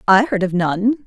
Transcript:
I heard of none.